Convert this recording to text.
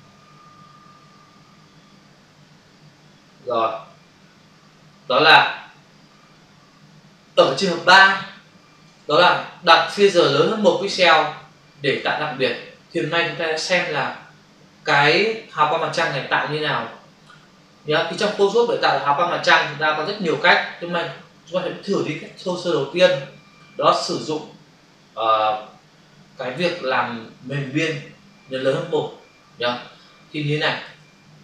Rồi, đó là ở trường hợp 3, đó là đặt phasor lớn hơn 1 pixel để tạo đặc biệt. Thì hôm nay chúng ta sẽ xem là cái hào quang mặt trăng này tạo như nào nhá. Thì trong Photoshop để tạo hào quang mặt trăng chúng ta có rất nhiều cách, nhưng mà chúng ta hãy thử đi cách thô sơ đầu tiên, đó là sử dụng cái việc làm mềm biên nhân lớn hơn 1 nhá. Thì như thế này,